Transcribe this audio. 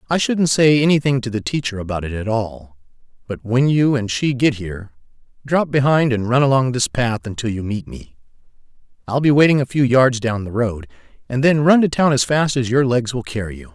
I shouldn't say anything to the teacher about it at all. But when you and she get here, drop behind and run along this path until you meet me. I'll be waiting a few yards down the road, and then run to town as fast as your legs will carry you.